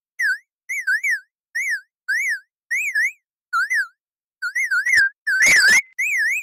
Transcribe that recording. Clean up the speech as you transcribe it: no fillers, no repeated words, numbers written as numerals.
(no speech)